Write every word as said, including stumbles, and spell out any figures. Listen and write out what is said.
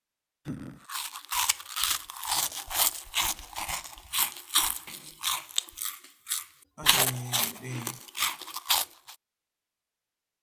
Hmm. Okay.